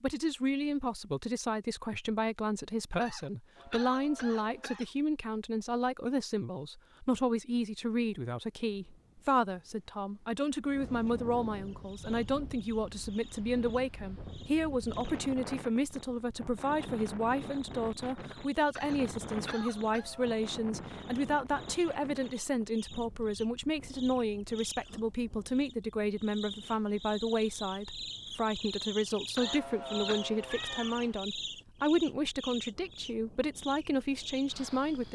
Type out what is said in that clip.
But it is really impossible to decide this question by a glance at his person. The lines and lights of the human countenance are like other symbols, not always easy to read without a key. "Father," said Tom, "I don't agree with my mother or my uncles, and I don't think you ought to submit to be under Wakeham." Here was an opportunity for Mr. Tulliver to provide for his wife and daughter without any assistance from his wife's relations, and without that too evident descent into pauperism which makes it annoying to respectable people to meet the degraded member of the family by the wayside. Frightened at a result so different from the one she had fixed her mind on. "I wouldn't wish to contradict you, but it's like enough he's changed his mind with